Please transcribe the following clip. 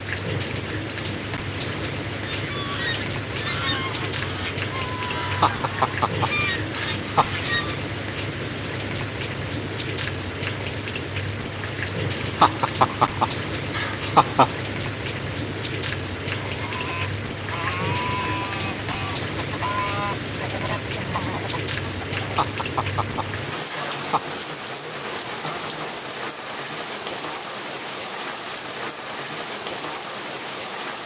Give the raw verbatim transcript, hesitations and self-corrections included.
(no speech)